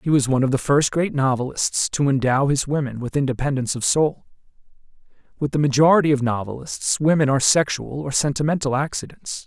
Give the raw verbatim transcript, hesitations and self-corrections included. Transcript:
He was one of the first great novelists to endow his women with independence of soul. With the majority of novelists, women are sexual or sentimental accidents.